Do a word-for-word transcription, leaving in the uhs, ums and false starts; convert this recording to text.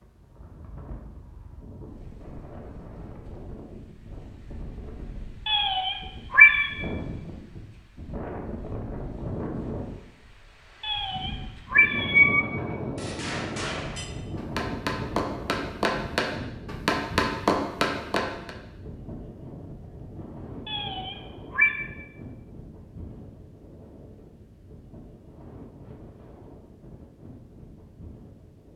(no speech)